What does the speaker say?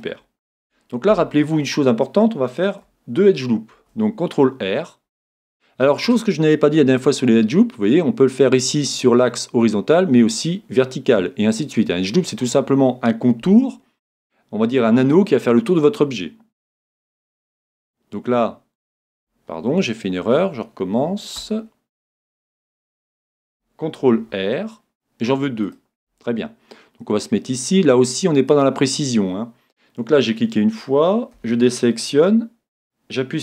Super. Donc là, rappelez-vous une chose importante, on va faire 2 edge loops. Donc CTRL R. Alors, chose que je n'avais pas dit la dernière fois sur les edge loops, vous voyez, on peut le faire ici sur l'axe horizontal, mais aussi vertical, et ainsi de suite. Un edge loop, c'est tout simplement un contour, on va dire un anneau qui va faire le tour de votre objet. Donc là, pardon, j'ai fait une erreur, je recommence. CTRL R, et j'en veux 2. Très bien. Donc on va se mettre ici, là aussi on n'est pas dans la précision. Donc là j'ai cliqué une fois, je désélectionne, j'appuie